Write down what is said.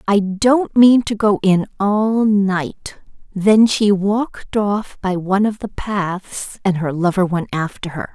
I don't mean to go in all night." Then she walked off by one of the paths, and her lover went after her.